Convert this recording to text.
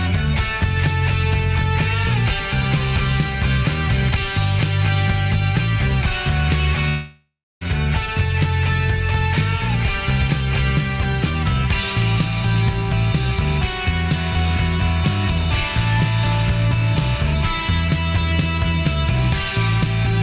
(no speech)